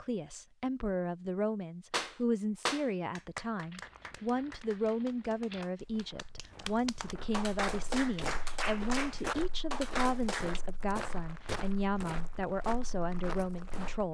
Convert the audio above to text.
Heraclius, emperor of the Romans, who was in Syria at the time, one to the Roman governor of Egypt, one to the king of Abyssinia, and one to each of the provinces of Ghassan and Yaman that were also under Roman control.